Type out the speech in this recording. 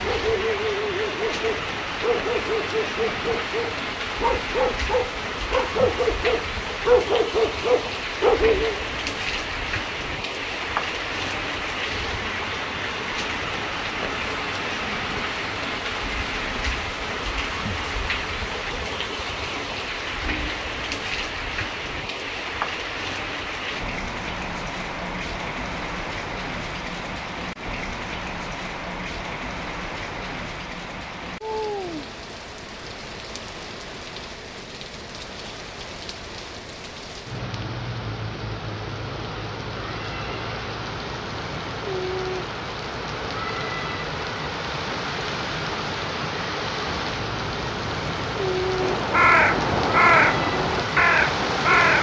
(no speech)